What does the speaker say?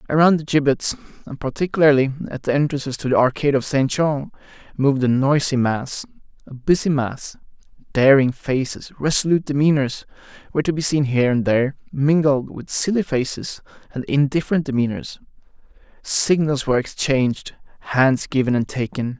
Around the gibbets, and particularly at the entrances to the Arcade of St. Jean, moved a noisy mass, a busy mass. Daring faces, resolute demeanors were to be seen here and there, mingled with silly faces and indifferent demeanors. Signals were exchanged, hands given and taken,